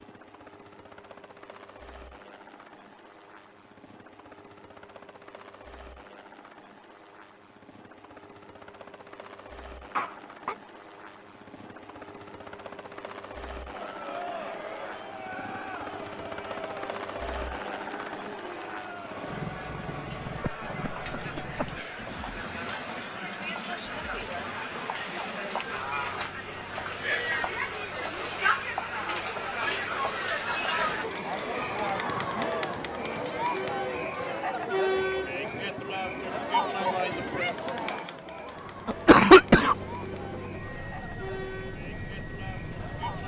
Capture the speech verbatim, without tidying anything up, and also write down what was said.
(no speech)